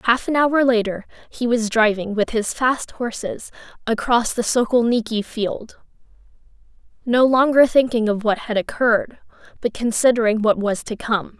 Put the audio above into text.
Half an hour later, he was driving with his fast horses across the Sokolniki field. No longer thinking of what had occurred, but considering what was to come.